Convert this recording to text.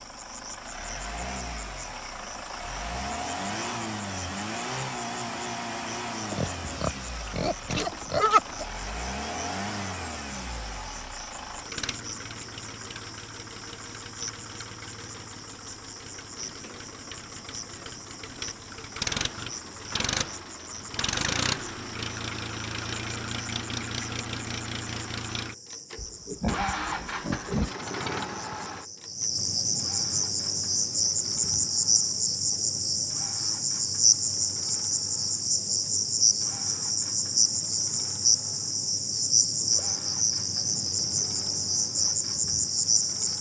(no speech)